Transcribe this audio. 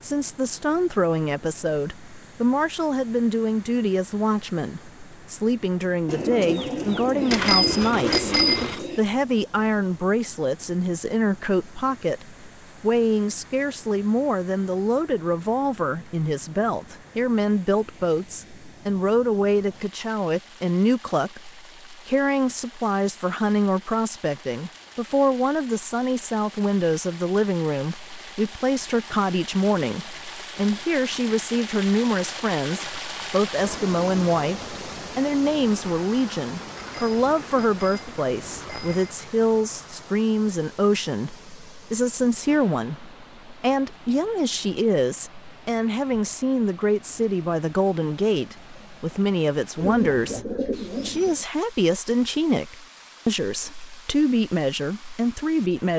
Since the stone-throwing episode, the marshal had been doing duty as watchman, sleeping during the day and guarding the house nights, the heavy iron bracelets in his inner coat pocket weighing scarcely more than the loaded revolver in his belt. Here men built boats and rowed away to Keechawik and Nukluk, carrying supplies for hunting or prospecting. Before one of the sunny south windows of the living room, we placed her cot each morning, and here she received her numerous friends, both Eskimo and white, and their names were legion. Her love for her birthplace, with its hills, streams, and ocean, is a sincere one, and young as she is, and having seen the great city by the Golden Gate, with many of its wonders, she is happiest in Chinook. Measures 2 beat measure and 3 beat measure.